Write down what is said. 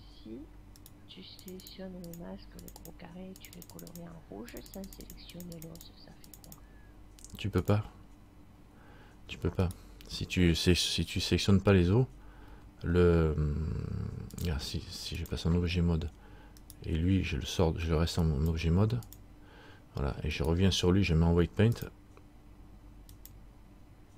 ici, tu sélectionnes le masque, le gros carré, tu les colories en rouge sans sélectionner l'os, ça fait quoi? Tu peux pas. Tu peux pas. Si tu sélectionnes pas les os, si je passe en objet mode et lui je le sors, je le reste en objet mode, voilà, et je reviens sur lui, je mets en white paint,